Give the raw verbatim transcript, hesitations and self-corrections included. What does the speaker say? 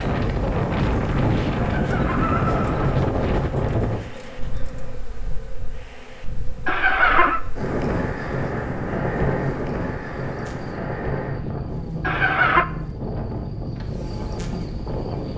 (no speech)